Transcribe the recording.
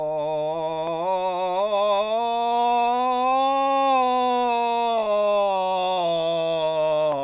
(no speech)